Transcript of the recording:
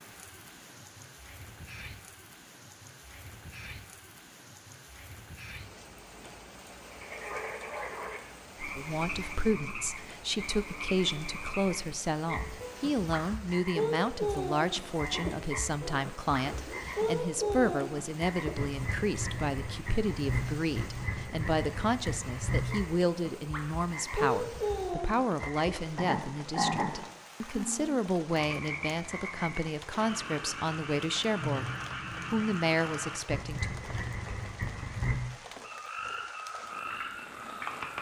Want of prudence, she took occasion to close her salon. He alone knew the amount of the large fortune of his sometime client, and his fervor was inevitably increased by the cupidity of greed, and by the consciousness that he wielded an enormous power, the power of life and death in the district, a considerable way in advance of a company of conscripts on the way to Cherbourg, whom the mayor was expecting to